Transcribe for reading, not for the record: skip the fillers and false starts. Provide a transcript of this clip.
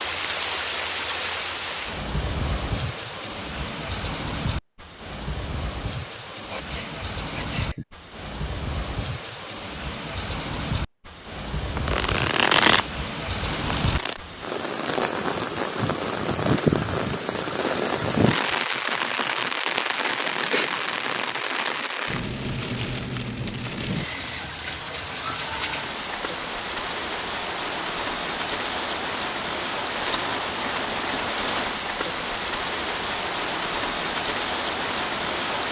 (no speech)